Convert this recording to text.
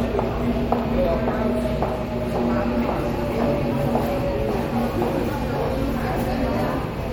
(no speech)